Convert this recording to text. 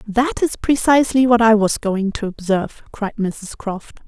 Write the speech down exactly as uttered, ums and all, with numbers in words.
"That is precisely what I was going to observe," cried Missus Croft.